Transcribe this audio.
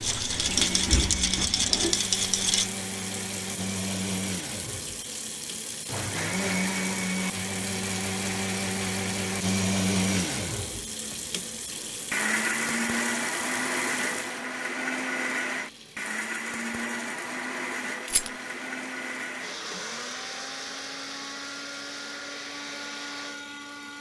(no speech)